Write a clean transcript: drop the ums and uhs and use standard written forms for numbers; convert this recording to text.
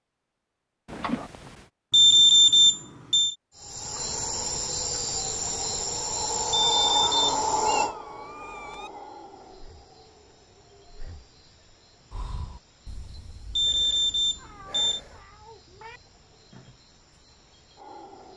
(no speech)